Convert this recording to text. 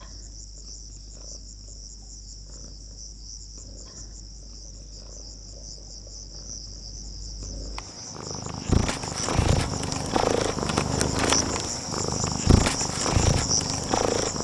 (no speech)